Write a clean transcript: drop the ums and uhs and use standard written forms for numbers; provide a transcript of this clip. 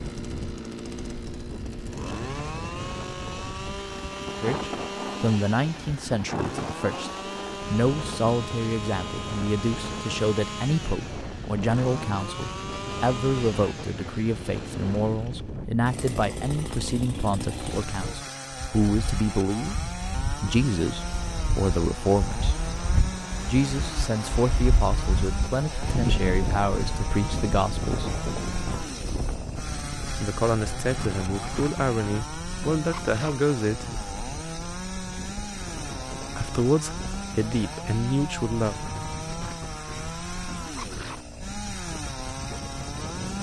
From the 19th century to the first, no solitary example can be adduced to show that any pope or general council ever revoked a decree of faith or morals enacted by any preceding pontiff or council. Who is to be believed? Jesus or the Reformers? Jesus sends forth the apostles with plenipotentiary powers to preach the Gospels. The colonists said to him with cruel irony, "Well, doctor, how goes it?" Afterwards, a deep and mutual love